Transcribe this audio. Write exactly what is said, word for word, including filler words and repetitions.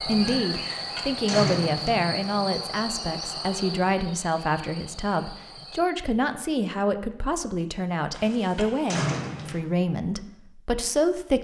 Indeed, thinking over the affair in all its aspects as he dried himself after his tub, George could not see how it could possibly turn out any other way, free Raymond, but so thick